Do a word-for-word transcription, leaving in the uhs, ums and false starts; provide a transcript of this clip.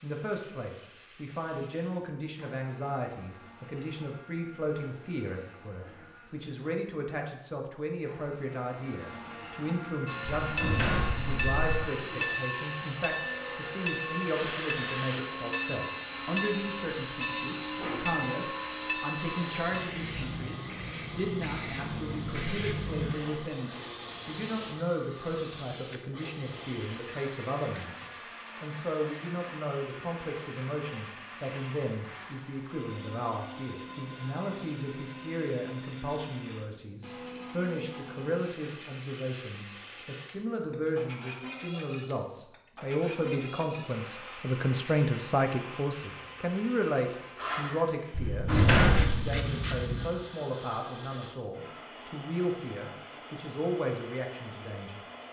In the first place, we find a general condition of anxiety, a condition of free-floating fear, as it were, which is ready to attach itself to any appropriate idea, to influence judgment, to rise to expectations, in fact, to seize any opportunity to make itself felt. Under these circumstances, Congress, on taking charge of this country, did not absolutely prohibit slavery within it. We do not know the prototype of the condition of fear in the case of other men, and so we do not know the complex of emotions that in them is the equivalent of our fear. The analyses of hysteria and compulsion neuroses furnish the correlative observations that similar diversions with similar results may also be the consequence of a constraint of psychic forces. Can we relate neurotic fear, which danger plays so small a part or none at all, to real fear, which is always a reaction to danger?